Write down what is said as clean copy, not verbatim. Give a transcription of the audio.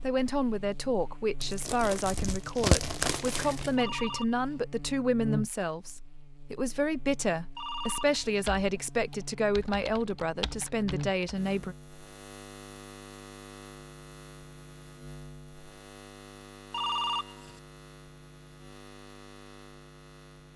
They went on with their talk, which, as far as I can recall it, was complimentary to none but the two women themselves. It was very bitter, especially as I had expected to go with my elder brother to spend the day at a neighbouring.